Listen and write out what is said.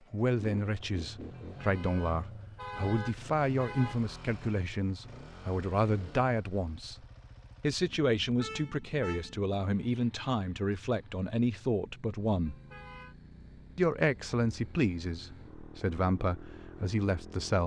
"Well then, wretches," cried Danglars, "I will defy your infamous calculations. I would rather die at once." His situation was too precarious to allow him even time to reflect on any thought but one. "Your Excellency pleases," said Vampa, as he left the cell.